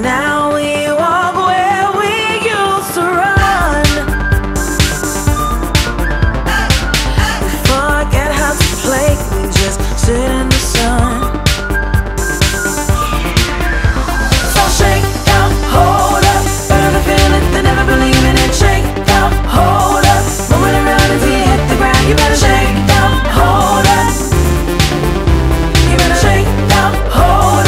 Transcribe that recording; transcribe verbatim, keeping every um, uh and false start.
Now we walk where we used to run. We forget how to play, we just sit in the sun. So shake up, hold up, better to feel it than never believing it. Shake up, hold up, moving around until you hit the ground. You better shake up, hold up. You better shake up, hold up.